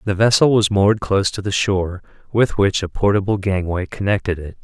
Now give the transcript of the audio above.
The vessel was moored close to the shore, with which a portable gangway connected it.